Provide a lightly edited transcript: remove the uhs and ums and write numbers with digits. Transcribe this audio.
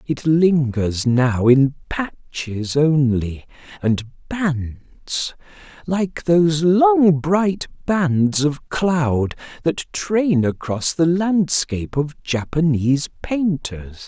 It lingers now in patches only, and bands, like those long bright bands of cloud that train across the landscape of Japanese painters.